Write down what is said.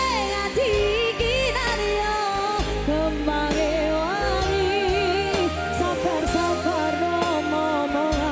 (no speech)